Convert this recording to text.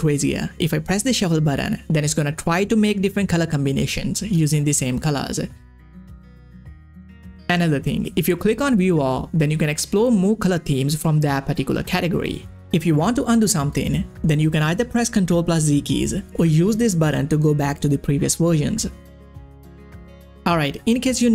crazier. If I press the shuffle button, then it's gonna try to make different color combinations using the same colors. Another thing, if you click on view all, then you can explore more color themes from that particular category. If you want to undo something, then you can either press Ctrl+Z keys or use this button to go back to the previous versions. Alright, in case you